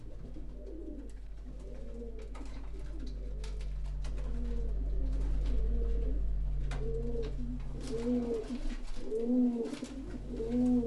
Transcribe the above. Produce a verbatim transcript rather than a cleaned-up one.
(no speech)